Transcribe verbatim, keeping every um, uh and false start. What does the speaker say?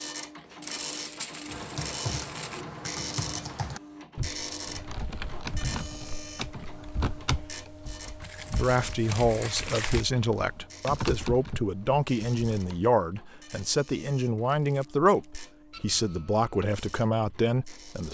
Drafty halls of his intellect. Drop this rope to a donkey engine in the yard and set the engine winding up the rope. He said the block would have to come out then, and the